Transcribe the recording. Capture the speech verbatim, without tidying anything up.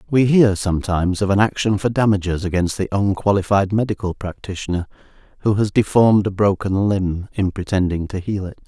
We hear sometimes of an action for damages against the unqualified medical practitioner who has deformed a broken limb in pretending to heal it.